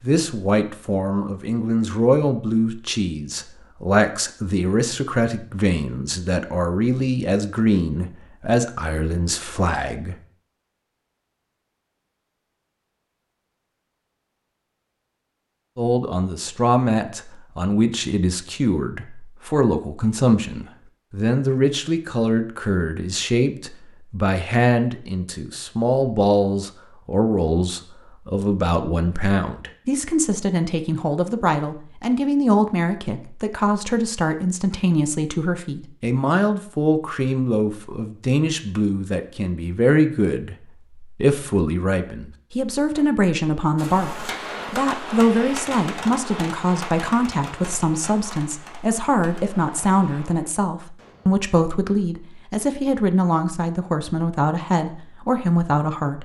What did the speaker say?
This white form of England's royal blue cheese lacks the aristocratic veins that are really as green as Ireland's flag. Sold on the straw mat on which it is cured for local consumption. Then the richly colored curd is shaped by hand into small balls or rolls of about 1 pound. These consisted in taking hold of the bridle and giving the old mare a kick that caused her to start instantaneously to her feet. A mild, full cream loaf of Danish blue that can be very good, if fully ripened. He observed an abrasion upon the bark. That, though very slight, must have been caused by contact with some substance, as hard, if not sounder, than itself, in which both would lead, as if he had ridden alongside the horseman without a head, or him without a heart.